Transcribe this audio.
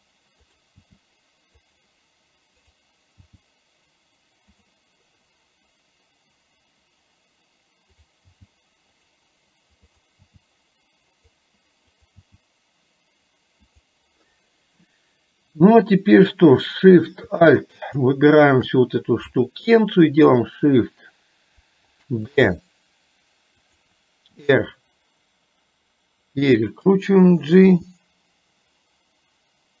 Ну а теперь что, Shift-Alt, выбираем всю вот эту штукенцию и делаем Shift-D, R, перекручиваем G,